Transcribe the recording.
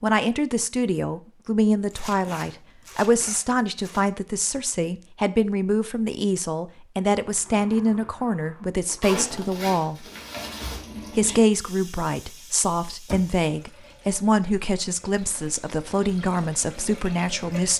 When I entered the studio, glooming in the twilight, I was astonished to find that the Circe had been removed from the easel and that it was standing in a corner with its face to the wall. His gaze grew bright, soft, and vague, as one who catches glimpses of the floating garments of supernatural mystery.